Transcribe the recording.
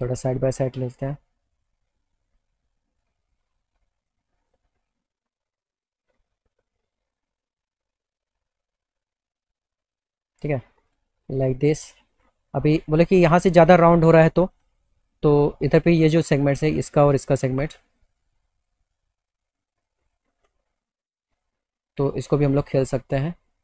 थोड़ा side by side लेते हैं। ठीक है, लाइक दिस। अभी बोले कि यहाँ से ज़्यादा राउंड हो रहा है तो इधर पे ये जो सेगमेंट्स है इसका और इसका सेगमेंट, तो इसको भी हम लोग खेल सकते हैं।